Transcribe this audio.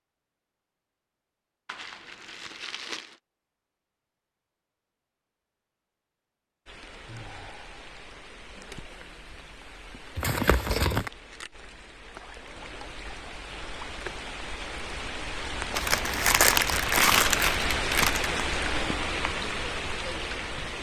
(no speech)